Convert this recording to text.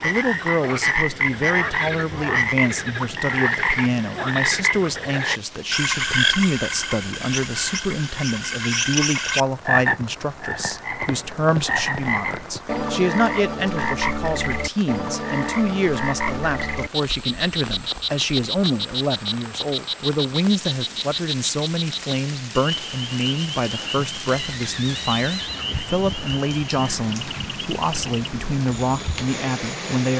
The little girl was supposed to be very tolerably advanced in her study of the piano, and my sister was anxious that she should continue that study under the superintendence of a duly qualified instructress, whose terms should be moderate. She has not yet entered what she calls her teens, and 2 years must elapse before she can enter them, as she is only 11 years old. Were the wings that have fluttered in so many flames burnt and maimed by the first breath of this new fire? Philip and Lady Jocelyn, who oscillate between the rock and the abbey when they